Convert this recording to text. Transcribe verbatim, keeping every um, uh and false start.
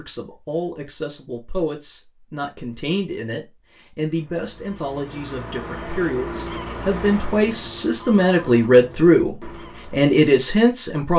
works of all accessible poets not contained in it, and the best anthologies of different periods have been twice systematically read through, and it is hence and